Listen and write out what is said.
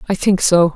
I think so.